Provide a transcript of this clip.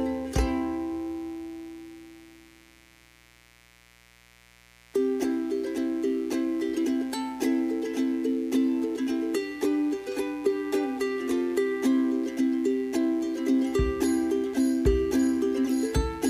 (no speech)